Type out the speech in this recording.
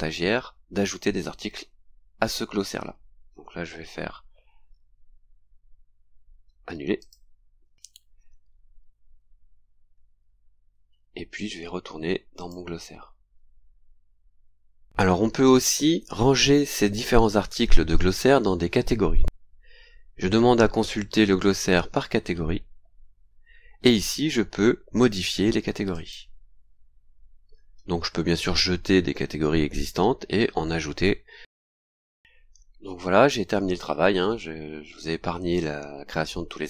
stagiaire d'ajouter des articles à ce glossaire là. Donc là je vais faire annuler. Et puis je vais retourner dans mon glossaire. Alors on peut aussi ranger ces différents articles de glossaire dans des catégories. Je demande à consulter le glossaire par catégorie. Et ici je peux modifier les catégories. Donc je peux bien sûr jeter des catégories existantes et en ajouter. Donc voilà, j'ai terminé le travail, je vous ai épargné la création de tous les